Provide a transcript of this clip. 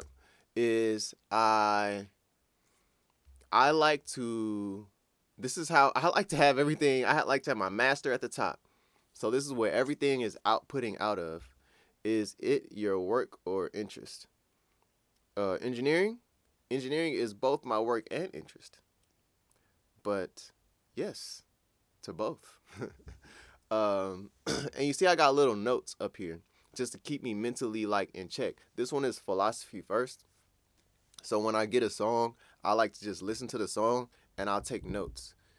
is I like to, this is how I like to have everything. I like to have my master at the top. So this is where everything is outputting out of. Is it your work or interest? Engineering is both my work and interest. But yes, to both. And you see I got little notes up here just to keep me mentally like in check. This one is philosophy first. So when I get a song, I like to just listen to the song and I'll take notes.